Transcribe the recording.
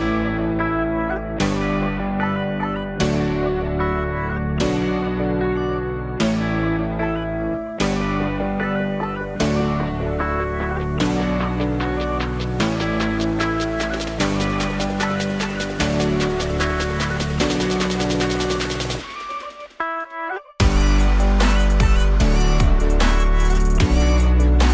(no speech)